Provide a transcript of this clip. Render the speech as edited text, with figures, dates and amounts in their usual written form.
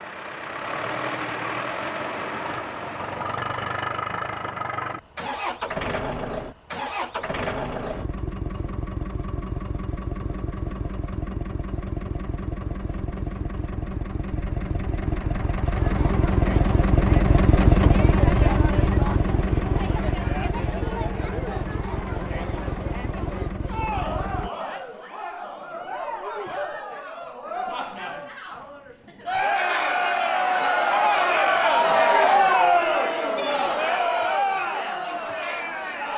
(no speech)